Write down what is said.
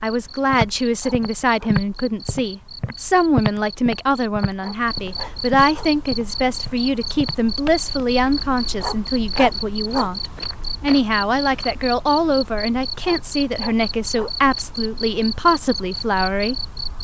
I was glad she was sitting beside him and couldn't see. Some women like to make other women unhappy, but I think it is best for you to keep them blissfully unconscious until you get what you want. Anyhow, I like that girl all over, and I can't see that her neck is so absolutely, impossibly flowery.